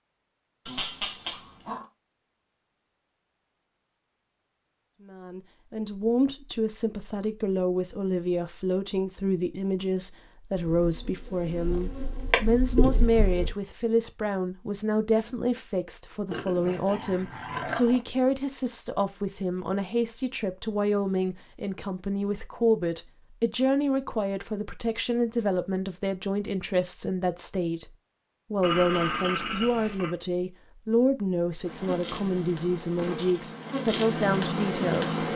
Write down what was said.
man and warmed to a sympathetic glow with Olivia floating through the images that rose before him. Mensmore's marriage with Phyllis Brown was now definitely fixed for the following autumn, so he carried his sister off with him on a hasty trip to Wyoming in company with Corbett, a journey required for the protection and development of their joint interests in that state. Well, my friend, you are at liberty. Lord knows it's not a common disease among dukes, settled down to details.